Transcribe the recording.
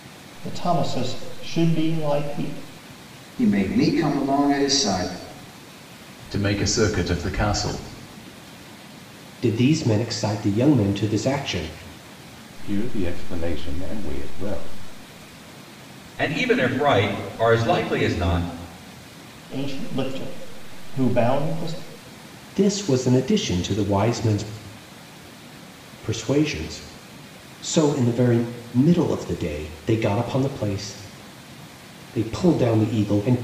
The Thomases should be like me. He made me come along at his side. To make a circuit of the castle. Did these men excite the young men to this action? Hear the explanation and weigh it well. And even if right, are as likely as not. Ancient lifter, who bound was... This was an addition to the wise men's persuasions. So in the very middle of the day, they got upon the place. They pulled down the eagle and